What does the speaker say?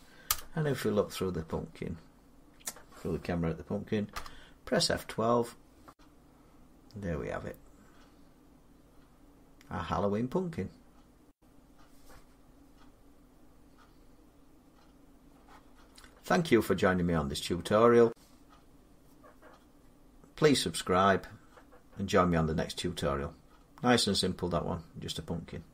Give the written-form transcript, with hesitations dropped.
And if we look through the pumpkin, through the camera at the pumpkin, press F12, there we have it, our Halloween pumpkin. Thank you for joining me on this tutorial. Please subscribe and join me on the next tutorial. Nice and simple, that one, just a pumpkin.